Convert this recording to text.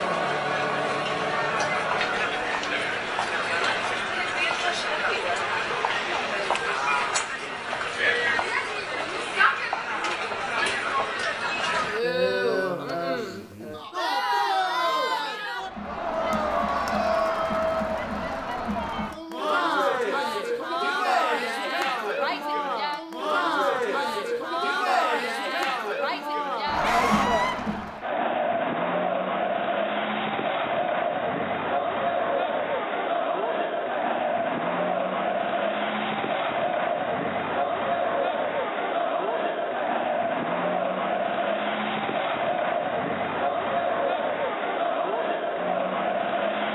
(no speech)